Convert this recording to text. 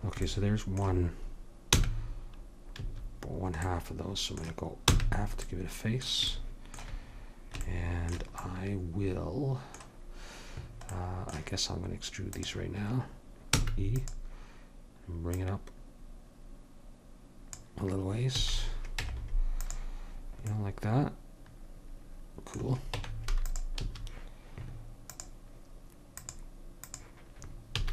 Okay, so there's one half of those. So I'm going to go F to give it a face. And I will, I guess I'm going to extrude these right now. E, and bring it up a little ways. You know, like that. Cool.